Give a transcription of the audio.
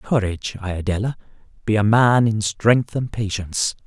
Courage, Iadilla. Be a man in strength and patience.